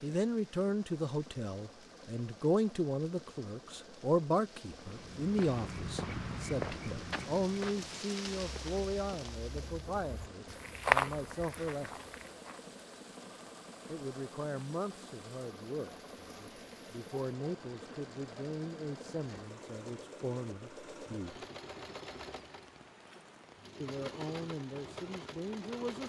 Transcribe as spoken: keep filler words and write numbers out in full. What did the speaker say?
He then returned to the hotel and, going to one of the clerks or barkeeper in the office, said to him, "Only Signor Floriano, the proprietor, and myself are left." It would require months of hard work before Naples could regain a semblance of its former beauty. To their own and their city's danger was a